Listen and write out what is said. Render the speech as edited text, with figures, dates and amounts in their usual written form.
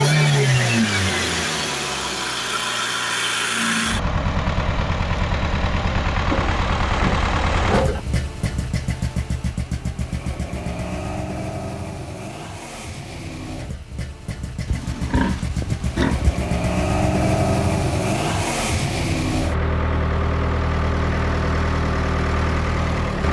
(no speech)